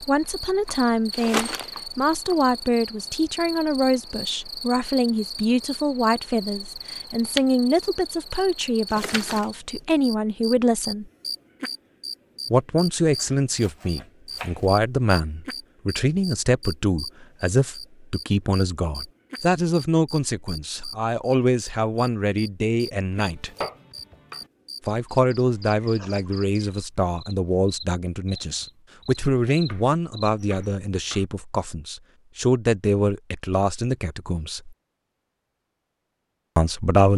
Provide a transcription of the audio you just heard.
Once upon a time then, Master Whitebird was teetering on a rose bush, ruffling his beautiful white feathers and singing little bits of poetry about himself to anyone who would listen. "What wants your excellency of me?" inquired the man, retreating a step or two as if to keep on his guard. "That is of no consequence. I always have one ready day and night." 5 corridors diverged like the rays of a star, and the walls dug into niches, which were arranged one above the other in the shape of coffins, showed that they were at last in the catacombs. But our